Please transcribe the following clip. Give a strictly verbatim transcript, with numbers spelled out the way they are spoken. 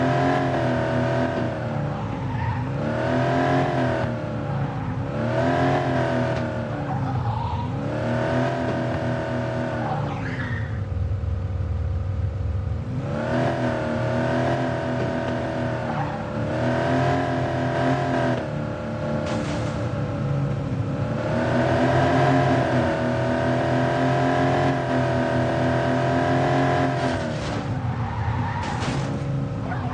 (no speech)